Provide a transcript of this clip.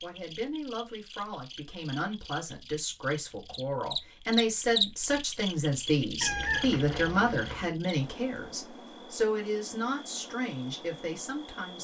What had been a lovely frolic became an unpleasant, disgraceful quarrel, and they said such things as these: that their mother had many cares. So it is not strange if they sometimes